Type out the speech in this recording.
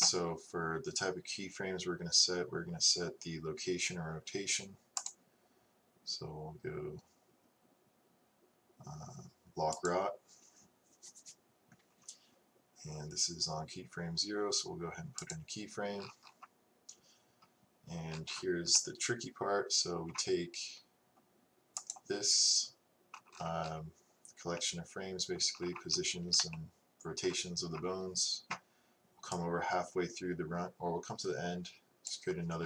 So for the type of keyframes we're going to set the location or rotation. So we'll go block rot, and this is on keyframe 0, so we'll go ahead and put in a keyframe. And here's the tricky part. So we take this collection of frames, basically positions and rotations of the bones. We'll come over halfway through the run, or we'll come to the end, just create another